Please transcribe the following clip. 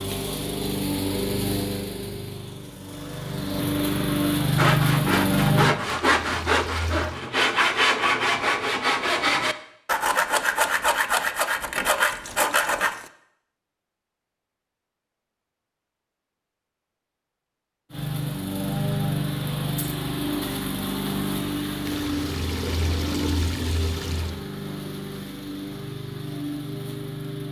(no speech)